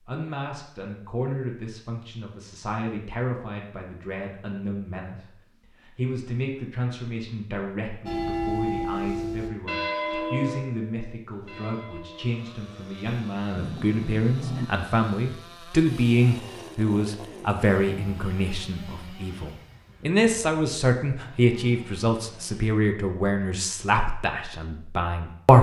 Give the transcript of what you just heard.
unmasked and cornered the dysfunction of a society terrified by the dread unknown menace. He was to make the transformation directly before the eyes of everyone, using the mythical drug which changed him from a young man of good appearance and family to the being who was a very incarnation of evil. In this, I was certain he achieved results superior to Werner's slapdash and bang.